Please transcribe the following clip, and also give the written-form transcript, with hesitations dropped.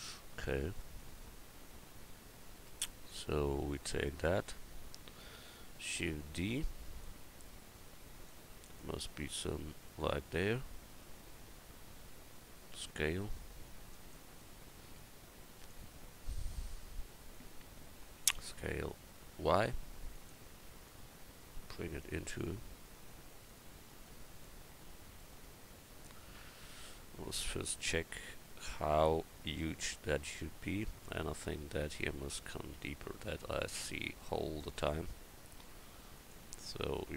Okay. So we take that. Shift D. Must be some light there. Scale. Scale Y. Bring it into let's first check how huge that should be, and I think that here must come deeper, that I see all the time. So